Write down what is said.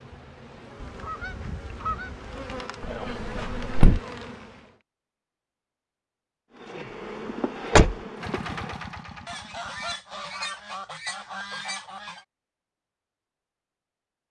(no speech)